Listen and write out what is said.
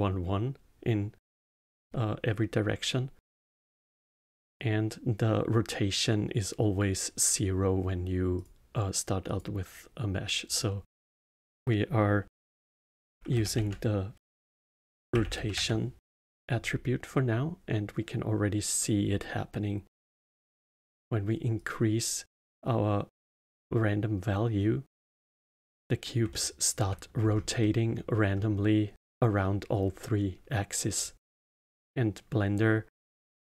1-1 in every direction. And the rotation is always 0 when you start out with a mesh. So we are using the rotation attribute for now, and we can already see it happening. When we increase our random value, the cubes start rotating randomly around all 3 axes. And Blender